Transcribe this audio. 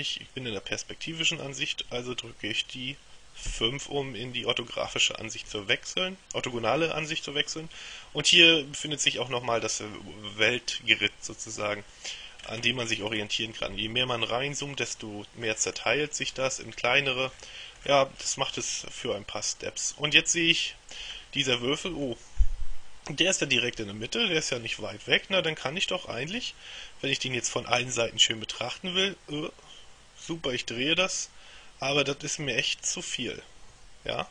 Ich bin in der perspektivischen Ansicht, also drücke ich die 5, um in die orthografische Ansicht zu wechseln, orthogonale Ansicht zu wechseln. Und hier befindet sich auch nochmal das Weltgrid sozusagen, an dem man sich orientieren kann. Je mehr man reinzoomt, desto mehr zerteilt sich das in kleinere. Ja, das macht es für ein paar Steps. Und jetzt sehe ich, dieser Würfel, oh, der ist ja direkt in der Mitte, der ist ja nicht weit weg. Na, dann kann ich doch eigentlich, wenn ich den jetzt von allen Seiten schön betrachten will, super, ich drehe das, aber das ist mir echt zu viel. Ja,